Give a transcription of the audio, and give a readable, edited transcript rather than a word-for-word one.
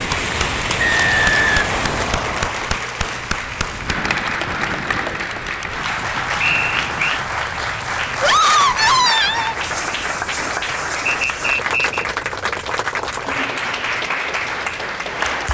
(no speech)